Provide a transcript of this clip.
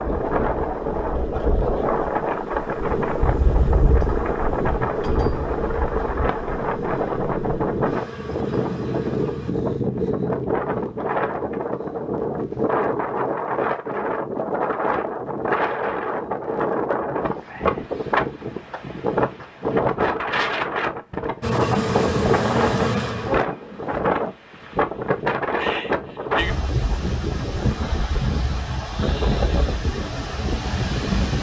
(no speech)